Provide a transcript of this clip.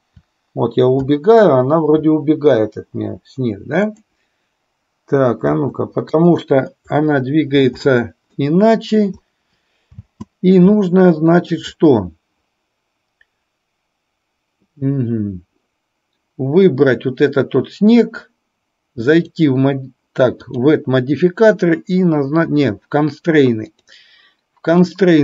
Вот я убегаю, она вроде убегает от меня с них, да? Так, а ну-ка, потому что она двигается иначе. И нужно, значит, что? Выбрать вот этот вот снег, зайти в этот модификатор и назвать, в констрейны.